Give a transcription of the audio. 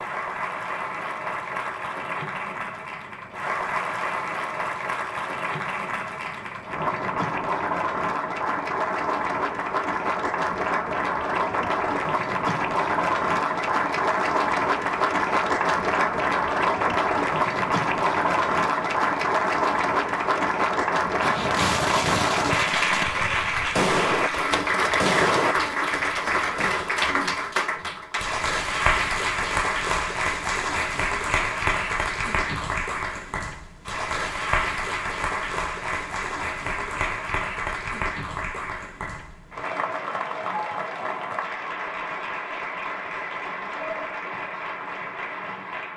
(no speech)